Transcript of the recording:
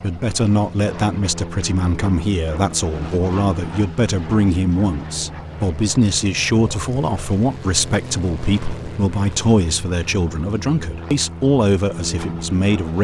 You'd better not let that Mr. Prettyman come here, that's all. Or rather, you'd better bring him once, or business is sure to fall off. For what respectable people will buy toys for their children of a drunkard? Face all over as if it was made of